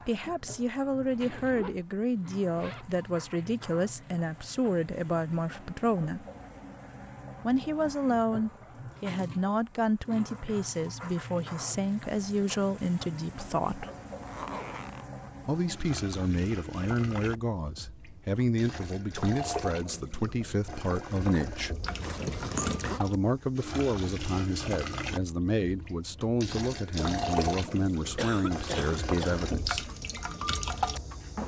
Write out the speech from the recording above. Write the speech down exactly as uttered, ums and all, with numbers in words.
Perhaps you have already heard a great deal that was ridiculous and absurd about Marfa Petrovna. When he was alone, he had not gone twenty paces before he sank as usual into deep thought. All these pieces are made of iron wire gauze, having the interval between its threads the twenty-fifth part of an inch. Now the mark of the floor was upon his head, as the maid, who had stolen to look at him when the rough men were swearing upstairs, gave evidence.